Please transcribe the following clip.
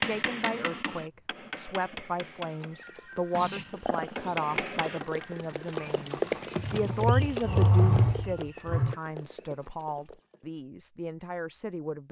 Shaken by earthquake, swept by flames, the water supply cut off by the breaking of the mains, the authorities of the doomed city for a time stood appalled. The entire city would have